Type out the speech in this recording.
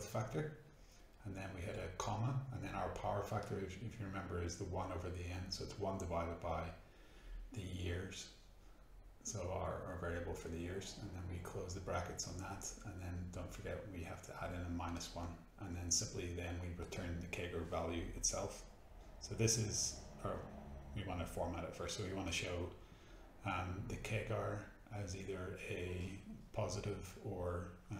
factor, and then we had a comma, and then our power factor, if you remember, is the 1 over the n, so it's 1 divided by the years, so our variable for the years, and then we close the brackets on that, and then don't forget we have to add in a -1, and then simply then we return the CAGR value itself. So this is, or we want to format it first, so we want to show the CAGR as either a positive or